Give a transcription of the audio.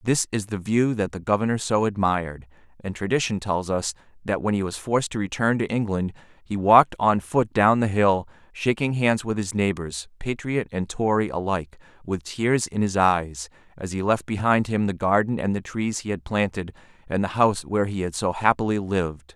This is the view that the governor so admired, and tradition tells us that when he was forced to return to England, he walked on foot down the hill, shaking hands with his neighbors, patriot and Tory alike, with tears in his eyes, as he left behind him the garden and the trees he had planted, and the house where he had so happily lived.